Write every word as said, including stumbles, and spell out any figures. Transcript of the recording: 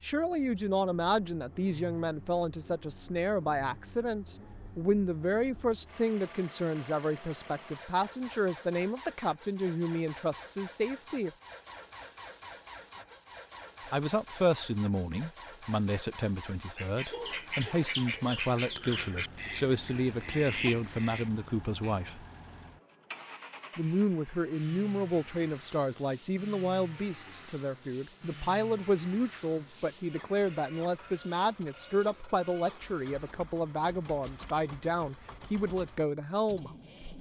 Surely you do not imagine that these young men fell into such a snare by accident, when the very first thing that concerns every prospective passenger is the name of the captain to whom he entrusts his safety. I was up first in the morning, Monday, September twenty-third, and hastened my toilette guiltily, so as to leave a clear field for Madame the Cooper's wife. The moon with her innumerable train of stars lights even the wild beasts to their food. The pilot was neutral, but he declared that unless this madness, stirred up by the lechery of a couple of vagabonds, died down, he would let go the helm.